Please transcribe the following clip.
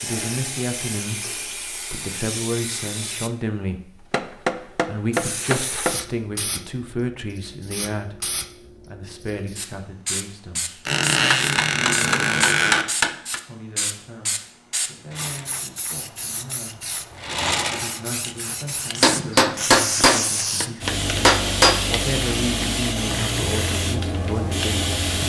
It was a misty afternoon, but the February sun shone dimly, and we could just distinguish the 2 fir trees in the yard and the sparely scattered gravestones. Only there was found. But then it was nice to be sometimes whatever reason we may have to order to go in the